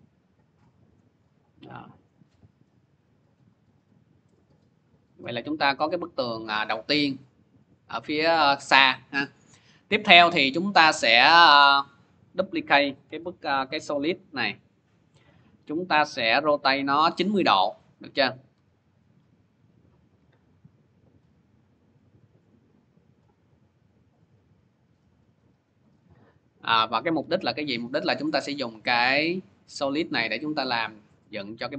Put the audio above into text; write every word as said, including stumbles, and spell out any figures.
Đó. Vậy là chúng ta có cái bức tường đầu tiên ở phía xa ha. Tiếp theo thì chúng ta sẽ duplicate cái bức cái solid này. Chúng ta sẽ rotate nó chín mươi độ, được chưa? À, và cái mục đích là cái gì? Mục đích là chúng ta sẽ dùng cái solid này để chúng ta làm dựng cho cái